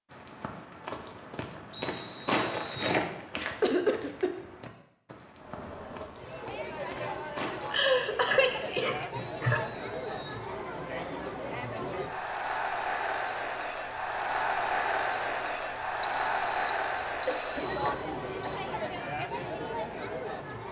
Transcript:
(no speech)